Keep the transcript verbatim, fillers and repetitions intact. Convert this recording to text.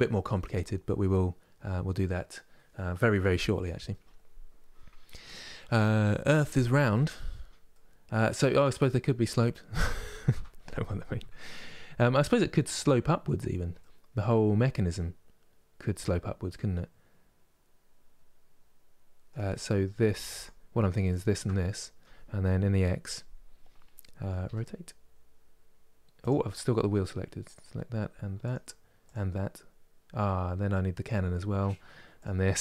bit more complicated, but we will uh, we'll do that uh, very, very shortly, actually. Uh, Earth is round. Uh, so oh, I suppose they could be sloped. Don't want that mean. Um, I suppose it could slope upwards even. The whole mechanism could slope upwards, couldn't it? Uh, so this, what I'm thinking is this and this, and then in the X, uh, rotate. Oh, I've still got the wheel selected. Select that and that and that. Ah, then I need the cannon as well, and this.